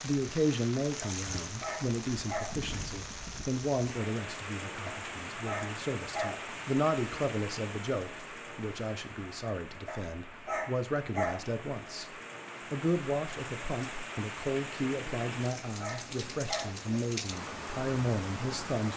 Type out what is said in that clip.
The occasion may come round when a decent proficiency in one or the rest of these accomplishments will be of service to you. The naughty cleverness of the joke, which I should be sorry to defend, was recognized at once. A good wash at the pump and a cold key applied to my eye refreshed me amazingly. The entire morning his thumbs